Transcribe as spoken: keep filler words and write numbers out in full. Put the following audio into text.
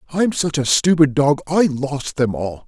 I'm such a stupid dog, I lost them all.